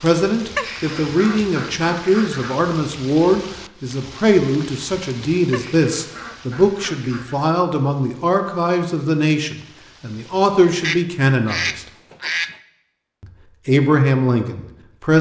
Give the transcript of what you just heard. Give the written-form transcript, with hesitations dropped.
President, if the reading of chapters of Artemus Ward is a prelude to such a deed as this, the book should be filed among the archives of the nation, and the author should be canonized. Abraham Lincoln,